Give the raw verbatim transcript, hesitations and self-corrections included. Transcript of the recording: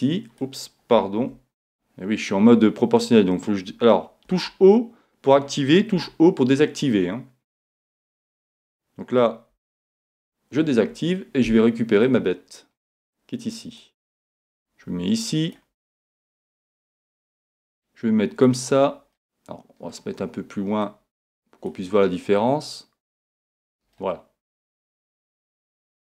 ici. Oups, pardon. Et oui, je suis en mode proportionnel, donc faut que je... Alors, touche O pour activer, touche O pour désactiver. Hein. Donc là, je désactive et je vais récupérer ma bête, qui est ici. Je le mets ici. Je vais mettre comme ça. Alors, on va se mettre un peu plus loin pour qu'on puisse voir la différence. Voilà.